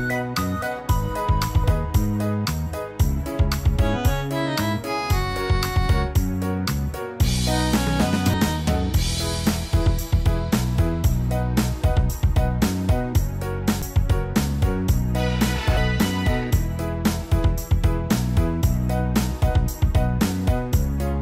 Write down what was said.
(no speech)